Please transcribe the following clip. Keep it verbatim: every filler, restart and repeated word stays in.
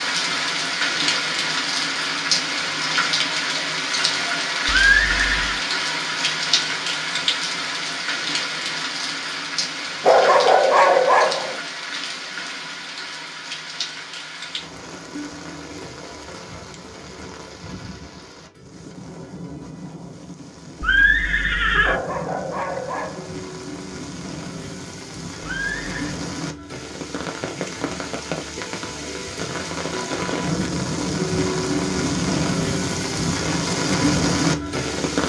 (no speech)